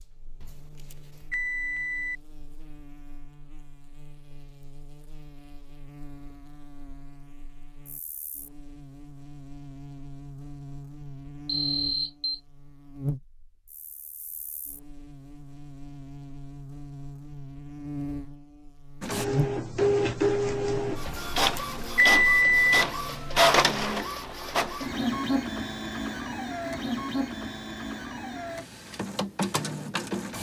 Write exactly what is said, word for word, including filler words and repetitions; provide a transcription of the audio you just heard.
(no speech)